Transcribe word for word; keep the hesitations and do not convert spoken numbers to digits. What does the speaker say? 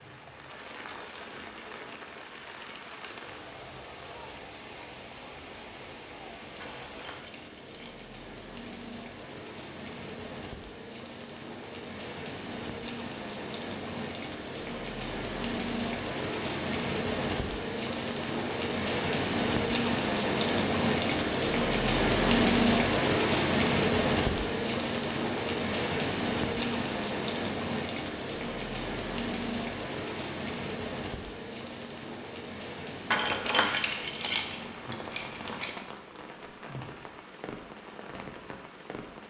(no speech)